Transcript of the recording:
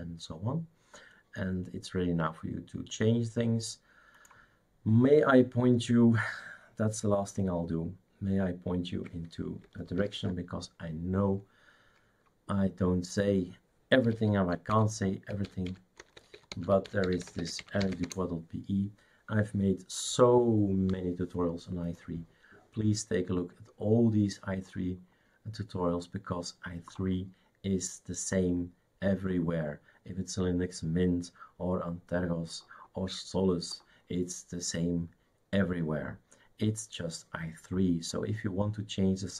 and so on. And it's ready now for you to change things. May I point you, that's the last thing I'll do, may I point you into a direction, because I know I don't say everything and I can't say everything, but there is this Eric Dupois.pe. I've made so many tutorials on i3. Please take a look at all these i3 tutorials, because i3 is the same everywhere. If it's a Linux Mint or Antergos or Solus, it's the same everywhere. It's just i3. So if you want to change the